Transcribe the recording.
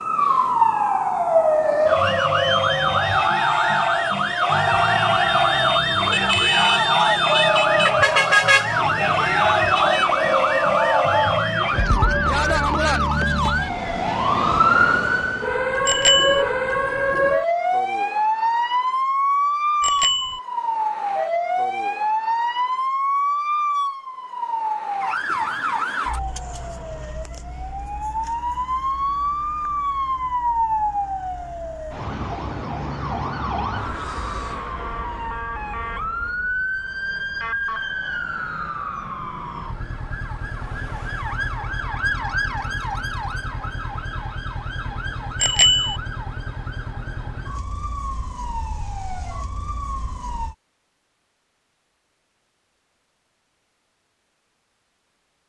(no speech)